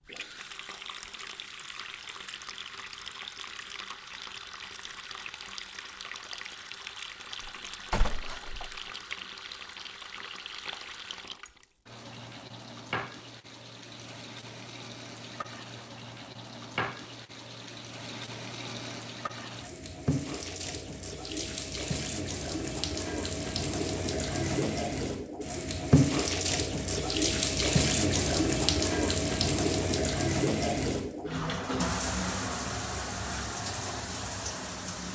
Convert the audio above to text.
(no speech)